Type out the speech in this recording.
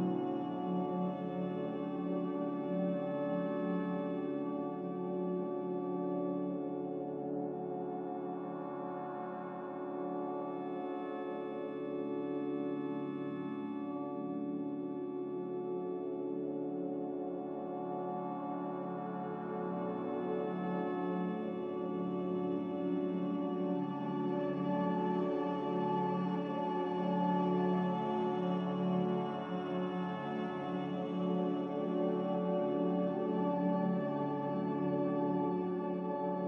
(no speech)